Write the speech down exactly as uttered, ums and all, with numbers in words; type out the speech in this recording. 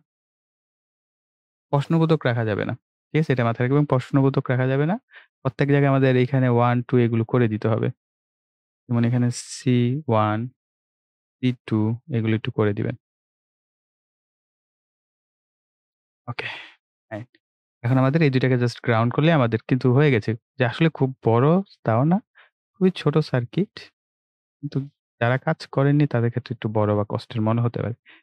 প্রশ্নবোধক রাখা যাবে না। ঠিক আছে? এটা মাথায় রাখবেন এবং প্রশ্নবোধক রাখা যাবে না। প্রত্যেক জায়গায় আমাদের এইখানে ওয়ান, টু এগুলো করে দিতে হবে। যেমন এখানে সি ওয়ান, সি টু এগুলো একটু করে দিবেন। ওকে, রাইট। এখন আমাদের এই দুই টাকে জাস্ট গ্রাউন্ড করলে আমাদের কিন্তু হয়ে গেছে। যে আসলে খুব বড় তাও না। খুবই ছোট সার্কিট। কিন্তু যারা কাজ করেননি তাদের ক্ষেত্রে একটু বড় বা কষ্টের মনে হতে পারে।